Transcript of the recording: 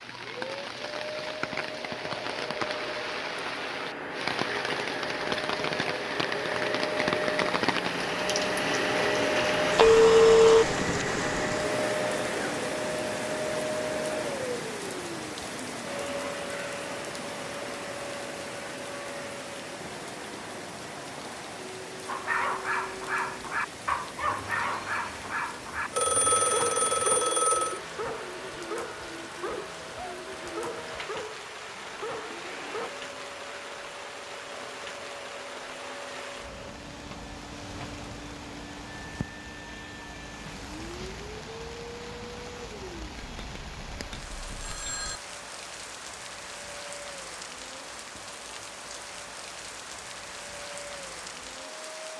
(no speech)